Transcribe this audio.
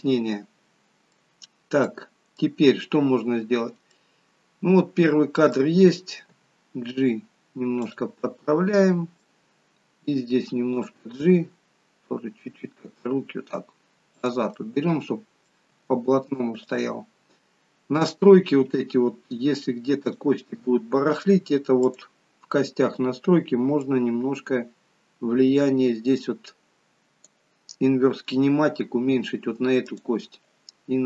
объяснения. Так, теперь что можно сделать? Ну вот первый кадр есть. G немножко подправляем. И здесь немножко G. Тоже чуть-чуть как-то руки вот так назад уберем, чтобы по блатному стоял. Настройки вот эти вот, если где-то кости будут барахлить, это вот в костях настройки можно немножко влияние здесь вот инверс кинематик уменьшить вот на эту кость.